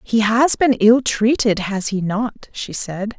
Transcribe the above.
"He has been ill-treated, has he not?" she said.